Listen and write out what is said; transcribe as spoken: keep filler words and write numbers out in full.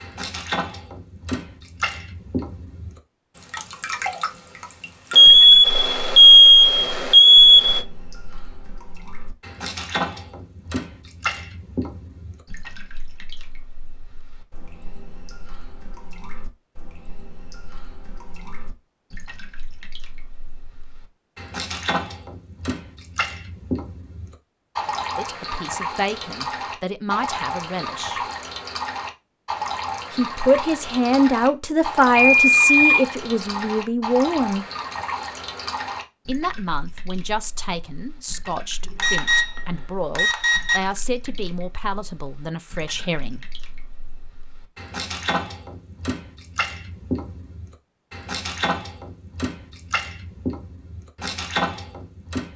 A piece of bacon, that it might have a relish. He put his hand out to the fire to see if it was really warm. In that month, when just taken, scotched, crimped, and broiled, they are said to be more palatable than a fresh herring.